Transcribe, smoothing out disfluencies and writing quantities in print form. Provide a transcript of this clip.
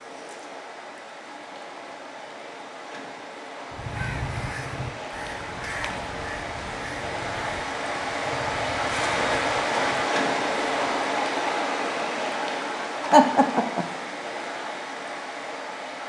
(no speech)